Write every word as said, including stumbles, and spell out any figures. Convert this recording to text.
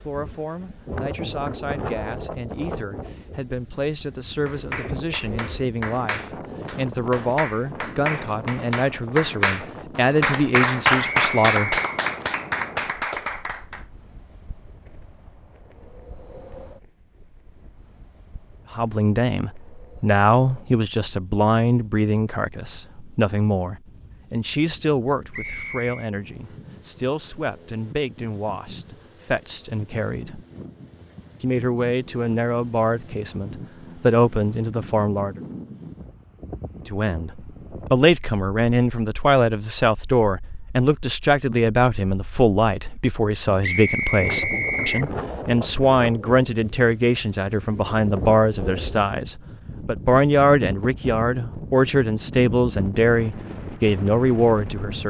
Chloroform, nitrous oxide gas, and ether had been placed at the service of the physician in saving life, and the revolver, gun cotton, and nitroglycerin added to the agencies for slaughter. Hobbling dame. Now he was just a blind, breathing carcass, nothing more. And she still worked with frail energy, still swept and baked and washed, fetched and carried. He made her way to a narrow barred casement that opened into the farm larder. To end. A latecomer ran in from the twilight of the south door and looked distractedly about him in the full light before he saw his vacant place. And swine grunted interrogations at her from behind the bars of their sties. But barnyard and rickyard, orchard and stables and dairy gave no reward to her service.